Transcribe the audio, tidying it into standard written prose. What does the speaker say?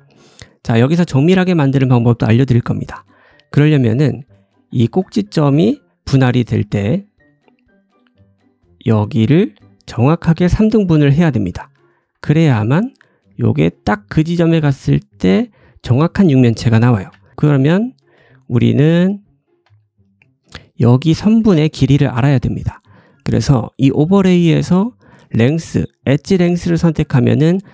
자, 여기서 정밀하게 만드는 방법도 알려드릴 겁니다. 그러려면은 이 꼭지점이 분할이 될 때 여기를 정확하게 3등분을 해야 됩니다. 그래야만 요게 딱 그 지점에 갔을 때 정확한 육면체가 나와요. 그러면 우리는 여기 선분의 길이를 알아야 됩니다. 그래서 이 오버레이에서 랭스, 엣지 랭스를 선택하면은